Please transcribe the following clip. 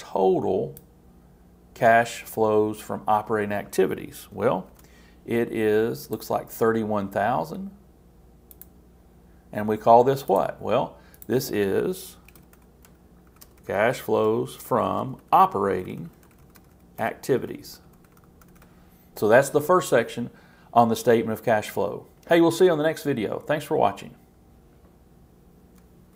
total cash flows from operating activities? Well, it looks like 31,000. And we call this what? Well, this is cash flows from operating activities. So that's the first section on the statement of cash flow. Hey, we'll see you on the next video. Thanks for watching.